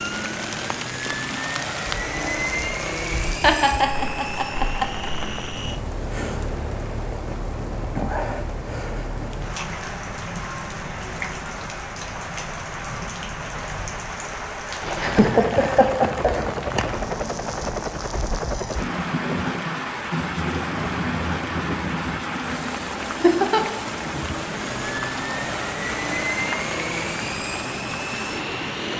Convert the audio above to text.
(no speech)